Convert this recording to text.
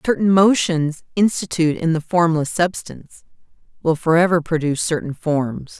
Certain motions instituted in the formless substance will forever produce certain forms.